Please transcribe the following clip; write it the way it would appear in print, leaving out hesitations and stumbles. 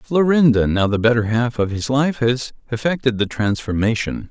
Florinda, now the better half of his life, has effected the transformation.